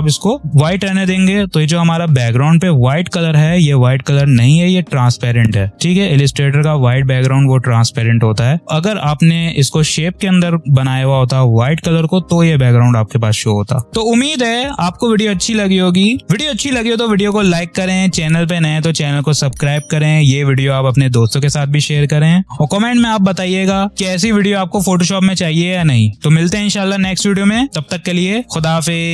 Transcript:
अब इसको व्हाइट रहने देंगे। तो ये जो हमारा बैकग्राउंड पे व्हाइट कलर है, ये व्हाइट कलर नहीं है, ये ट्रांसपेरेंट है। ठीक है, इलस्ट्रेटर का व्हाइट बैकग्राउंड वो ट्रांसपेरेंट होता है। अगर आपने इसको शेप के अंदर बनाया हुआ होता व्हाइट कलर को, तो ये बैकग्राउंड आपके पास शो होता। तो उम्मीद है आपको वीडियो अच्छी लगी होगी। वीडियो अच्छी लगी हो तो वीडियो को लाइक करें, चैनल पे नए तो चैनल को सब्सक्राइब करें, ये वीडियो आप अपने दोस्तों के साथ भी शेयर करें और कमेंट में आप बताइएगा कि ऐसी वीडियो आपको फोटोशॉप में चाहिए या नहीं। तो मिलते हैं इंशाल्लाह नेक्स्ट वीडियो में, तब तक के लिए खुदा हाफिज़।